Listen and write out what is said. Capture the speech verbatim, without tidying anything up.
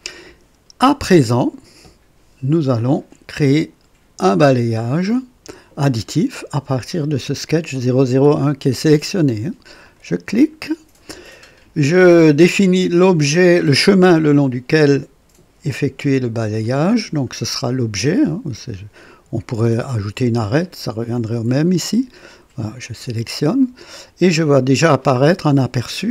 À présent, nous allons créer un balayage additif à partir de ce sketch zéro zéro un qui est sélectionné. Je clique, je définis l'objet, le chemin le long duquel effectuer le balayage, donc ce sera l'objet. Hein, on pourrait ajouter une arête, ça reviendrait au même ici. Voilà, je sélectionne et je vois déjà apparaître un aperçu